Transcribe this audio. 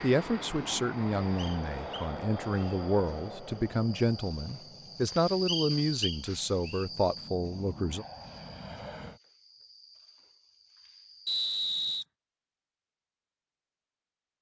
The efforts which certain young men make on entering the world to become gentlemen is not a little amusing to sober, thoughtful lookers on.